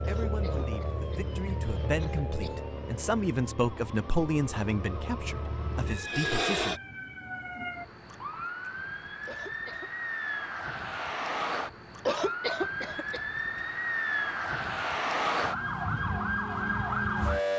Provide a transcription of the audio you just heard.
Everyone believed the victory to have been complete, and some even spoke of Napoleon's having been captured, of his deposition.